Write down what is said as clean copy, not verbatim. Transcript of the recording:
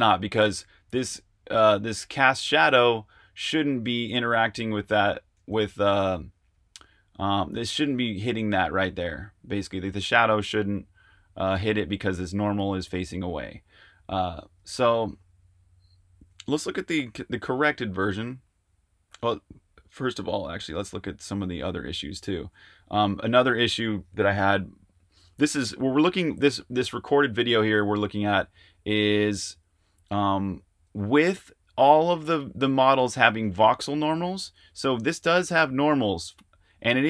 not, because this this cast shadow shouldn't be interacting with that, with this shouldn't be hitting that right there. Basically, the shadow shouldn't hit it because this normal is facing away. So let's look at the corrected version. Well, first of all, actually, let's look at some of the other issues too. Another issue that I had, this is where we're looking, this recorded video here we're looking at is with all of the models having voxel normals. So this does have normals, and it